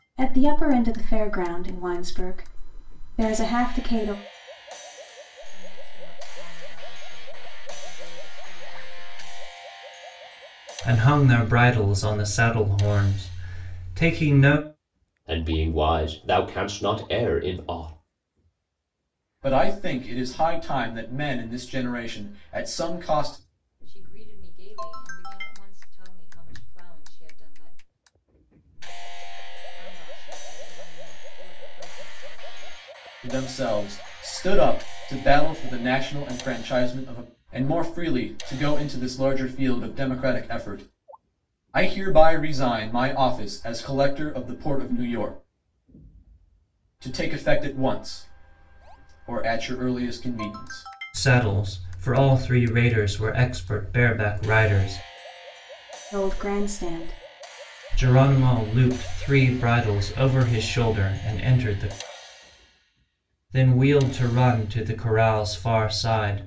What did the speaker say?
At the upper end of the fairground in Winesburg, there is a half-decade-old and hung their bridles on the saddle horns, taking note. And being wise, thou canst not err in aught. But I think it is high time that men in this generation, at some cost. She greeted me gaily and began at once to tell me how much plowing she had done that themselves stood up to battle for the national enfranchisement of and more freely to go into this larger field of democratic effort. I hereby resign my office as collector of the Port of New York, to take effect at once, or at your earliest convenience. Saddles, for all three raiders were expert bareback riders. Old grandstand. Geronimo looped 3 bridles over his shoulder and entered the then wheeled to run to the corral's far side.